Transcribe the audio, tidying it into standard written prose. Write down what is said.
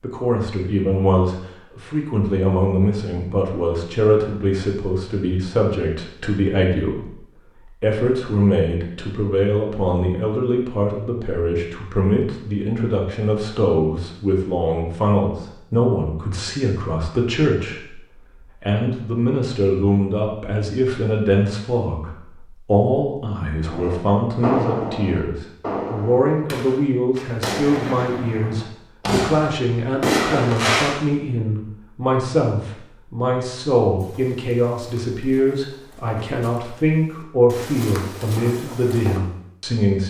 The chorister even was frequently among the missing, but was charitably supposed to be subject to the ague. Efforts were made to prevail upon the elderly part of the parish to permit the introduction of stoves with long funnels. No one could see across the church, and the minister loomed up as if in a dense fog. All eyes were fountains of tears. The roaring of the wheels has filled my ears. The clashing and the clamor shut me in. Myself, my soul in chaos disappears. I cannot think or feel amid the din. Singing